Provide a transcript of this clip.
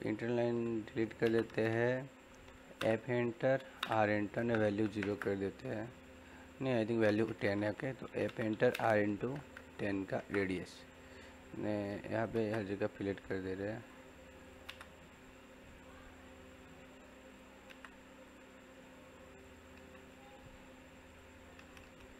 Inter line delete कर देते हैं, F एंटर, R एंटर ने वैल्यू 0 कर देते हैं, नहीं आई थिंक वैल्यू 10 है। ओके, तो F एंटर R इंटू 10 का रेडियस ने यहाँ पे हर जगह फिलेट कर दे रहे हैं।